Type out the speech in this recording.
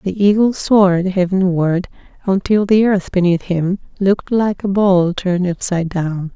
The eagle soared heavenward until the earth beneath him looked like a ball turned upside down.